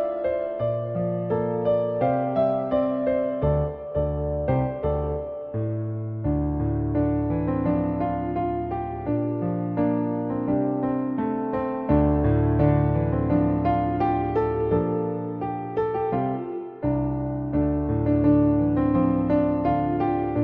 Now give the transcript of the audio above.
(no speech)